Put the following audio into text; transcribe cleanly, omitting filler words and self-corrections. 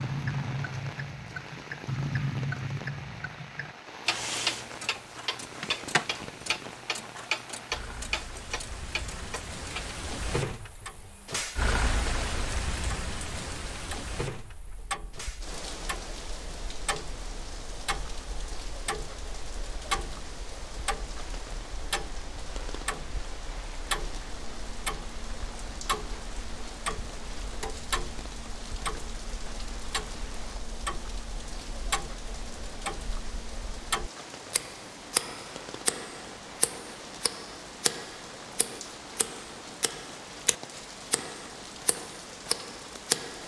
(no speech)